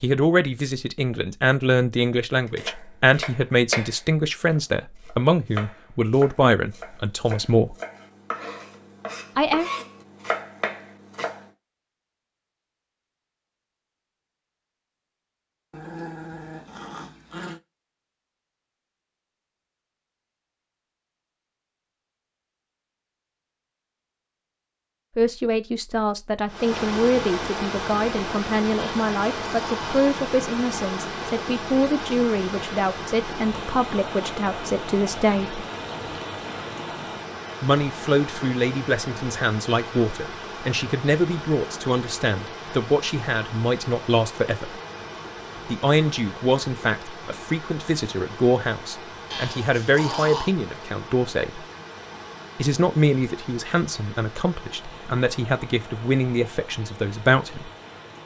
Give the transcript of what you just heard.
He had already visited England and learned the English language, and he had made some distinguished friends there, among whom were Lord Byron and Thomas More. Persuade Eustace that I think him worthy to be the guide and companion of my life, but the proof of his innocence set before the jury which doubts it, and the public which doubts it to this day. Money flowed through Lady Blessington's hands like water, and she could never be brought to understand that what she had might not last forever. The Iron Duke was in fact a frequent visitor at Gore House, and he had a very high opinion of Count d'Orsay. It is not merely that he was handsome and accomplished, and that he had the gift of winning the affections of those about him.